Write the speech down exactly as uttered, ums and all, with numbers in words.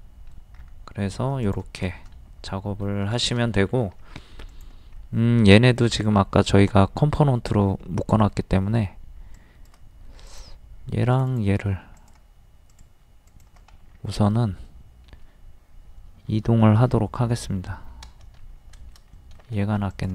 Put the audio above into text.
그래서 요렇게 작업을 하시면 되고, 음 얘네도 지금 아까 저희가 컴포넌트로 묶어놨기 때문에 얘랑 얘를 우선은 이동을 하도록 하겠습니다. 얘가 낫겠네.